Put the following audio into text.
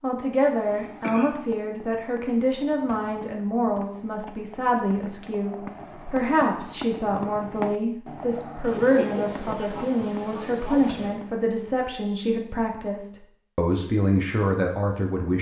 Altogether Alma feared that her condition of mind and morals must be sadly askew. Perhaps, she thought mournfully, this perversion of proper feeling was her punishment for the deception she had practiced. Feeling sure that Arthur would wish